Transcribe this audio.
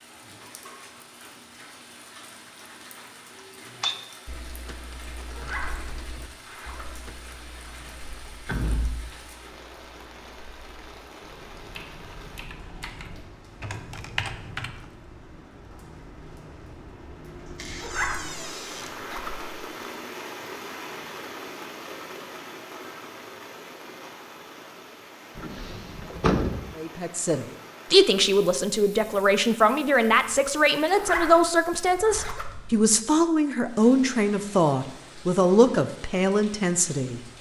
Petson. Do you think she would listen to a declaration from me during that 6 or 8 minutes under those circumstances? She was following her own train of thought with a look of pale intensity.